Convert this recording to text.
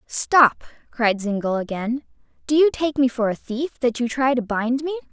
"Stop!" cried Zingle again. "Do you take me for a thief that you try to bind me?"